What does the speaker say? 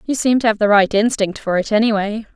You seem to have the right instinct for it anyway.